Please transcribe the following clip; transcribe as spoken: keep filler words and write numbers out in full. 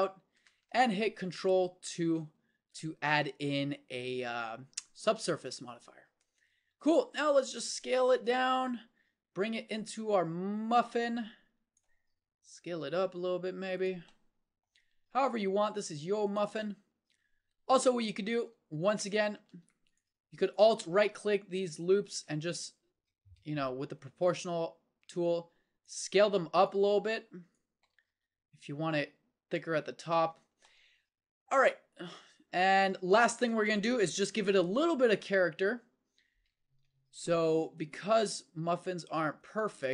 and hit Control two to add in a uh, subsurface modifier. Cool. Now let's just scale it down, bring it into our muffin, scale it up a little bit maybe. However you want, this is your muffin. Also what you could do, once again, you could alt right click these loops and just, you know, with the proportional tool, scale them up a little bit if you want it thicker at the top. All right. And last thing we're going to do is just give it a little bit of character. So because muffins aren't perfect,